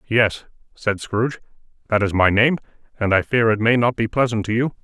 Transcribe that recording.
"Yes," said Scrooge. "That is my name, and I fear it may not be pleasant to you.